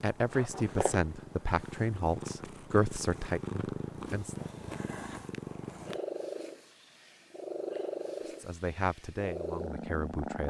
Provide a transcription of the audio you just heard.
At every steep ascent, the pack train halts, girths are tightened, and as they have today along the Caribou Trail.